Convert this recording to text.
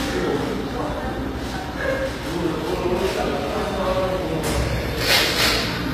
(no speech)